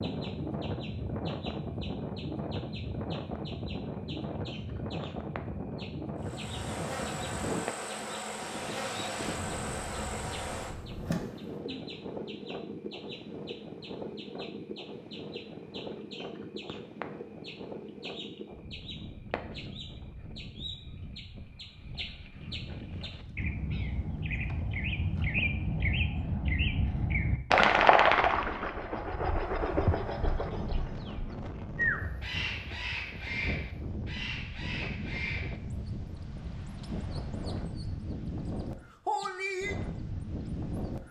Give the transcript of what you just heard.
Holy